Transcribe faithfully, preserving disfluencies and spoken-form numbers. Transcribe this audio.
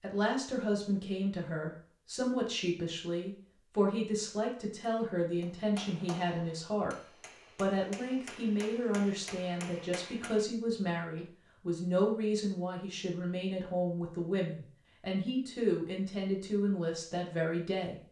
At last her husband came to her, somewhat sheepishly, for he disliked to tell her the intention he had in his heart. But at length he made her understand that just because he was married was no reason why he should remain at home with the women, and he too intended to enlist that very day.